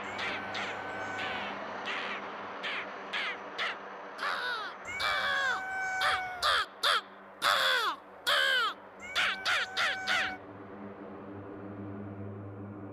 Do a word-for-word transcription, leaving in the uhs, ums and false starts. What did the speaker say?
(no speech)